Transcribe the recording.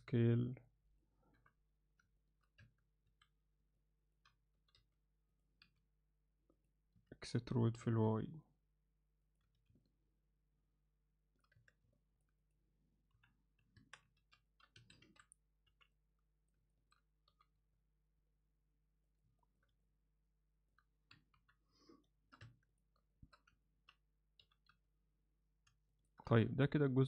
scale extrude في الواي. طيب ده كده الجزء